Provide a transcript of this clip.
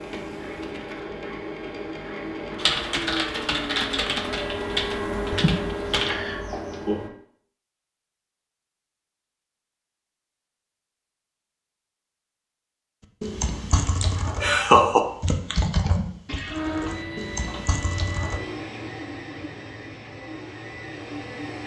(no speech)